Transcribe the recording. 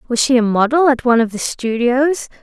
Was she a model at one of the studios?